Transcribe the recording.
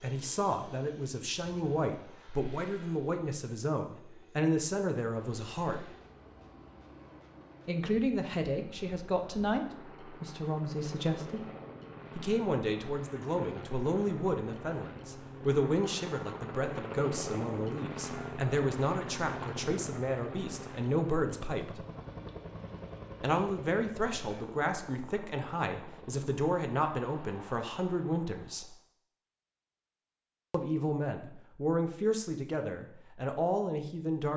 And he saw that it was of shining white, but whiter than the whiteness of his own, and in the center thereof was a heart. "Including the headache she has got tonight?" Mr. Romsey suggested. He came one day towards the gloaming to a lonely wood in the fenlands, where the wind shivered like the breath of ghosts among the leaves, and there was not a track or trace of man or beast, and no birds piped. And on the very threshold the grass grew thick and high, as if the door had not been opened for 100 winters. Of evil men, warring fiercely together, and all in a heathen darkness.